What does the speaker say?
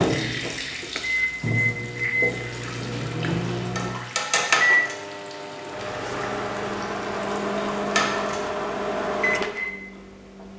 (no speech)